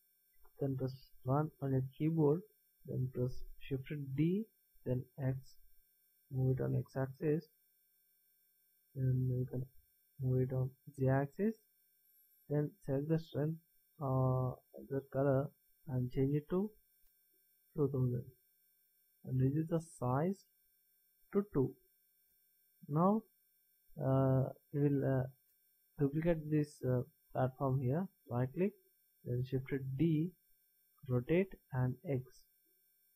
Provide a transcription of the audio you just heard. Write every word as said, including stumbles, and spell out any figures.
then press one on your keyboard, then press Shift D, then X, move it on X axis, then you can move it on Z axis, then select the strength uh, the color and change it to two thousand, and reduce the size to two. Now uh, we will uh, duplicate this uh, platform here. Right click, then Shift D, rotate and X.